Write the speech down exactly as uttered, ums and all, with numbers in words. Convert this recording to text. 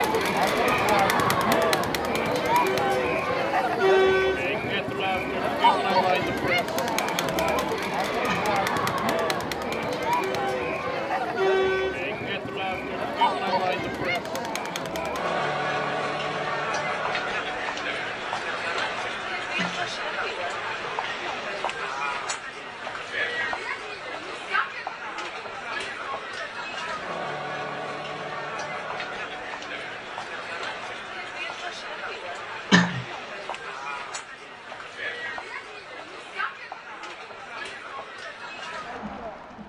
(no speech)